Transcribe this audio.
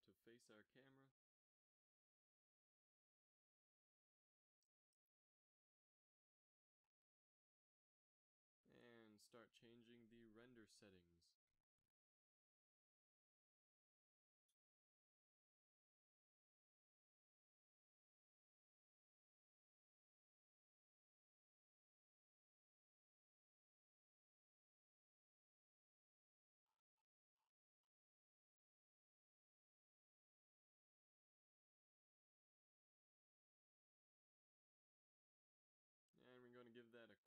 to face our camera. And start changing the render settings. And we're going to give that a